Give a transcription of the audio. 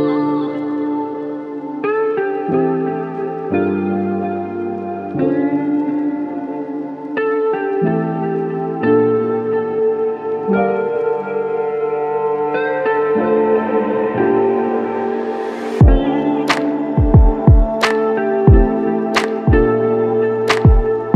(no speech)